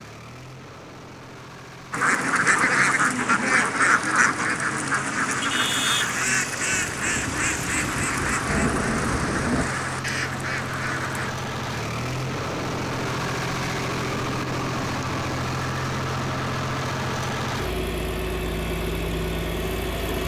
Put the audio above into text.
(no speech)